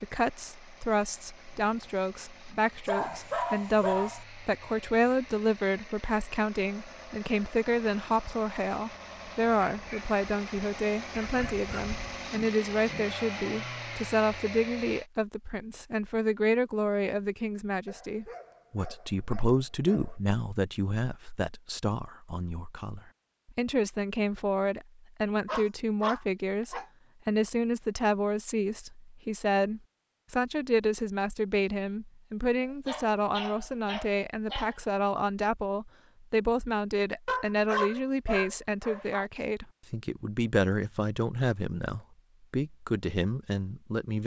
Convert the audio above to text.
The cuts, thrusts, downstrokes, backstrokes, and doubles that Corchuelo delivered were past counting, and came thicker than hops or hail. "There are," replied Don Quixote, "and plenty of them, and it is right there should be, to set off the dignity of the prince, and for the greater glory of the king's majesty." "What do you propose to do now that you have that star on your collar?" Interest then came forward and went through 2 more figures, and as soon as the tabors ceased, he said, "Sancho did as his master bade him, and putting the saddle on Rocinante and the pack saddle on Dapple, they both mounted, and at a leisurely pace entered the arcade." "I think it would be better if I don't have him now. Be good to him, and let me